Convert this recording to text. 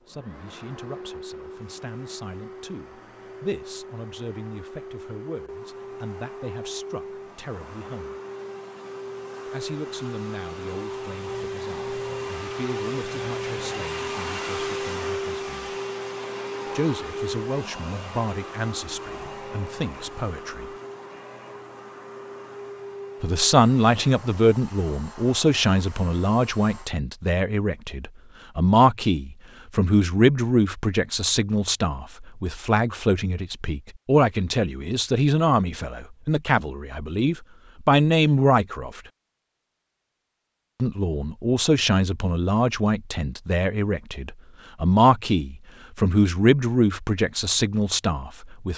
Suddenly she interrupts herself and stands silent too, this on observing the effect of her words, and that they have struck terribly home. As he looks in them now, the old flame flickers up, and he feels almost as much her slave as when he first became her husband. Joseph is a Welshman of bardic ancestry and thinks poetry. For the sun, lighting up the verdant lawn, also shines upon a large white tent there erected, a marquee, from whose ribbed roof projects a signal staff, with flag floating at its peak. All I can tell you is that he's an army fellow, in the cavalry, I believe, by name Rycroft. The lawn also shines upon a large white tent there erected, a marquee, from whose ribbed roof projects a signal staff, with